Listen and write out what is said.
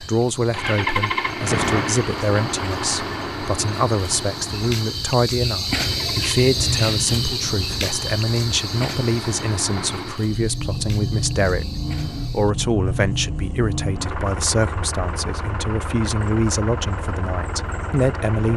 Drawers were left open, as if to exhibit their emptiness, but in other respects the room looked tidy enough. He feared to tell the simple truth lest Emmeline should not believe his innocence of previous plotting with Miss Derrick, or at all events should be irritated by the circumstances into refusing Louise a lodging for the night. He led Emmeline